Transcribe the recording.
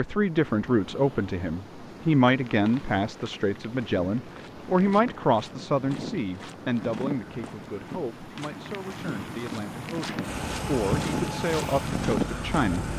There are 3 different routes open to him. He might again pass the Straits of Magellan, or he might cross the Southern Sea, and doubling the Cape of Good Hope, might so return to the Atlantic Ocean. Or he could sail up the coast of China,